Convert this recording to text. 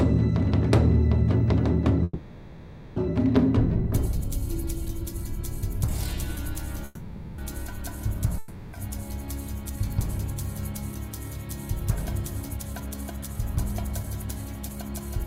(no speech)